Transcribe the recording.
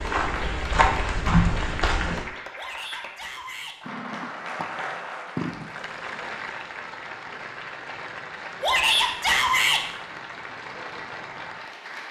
(no speech)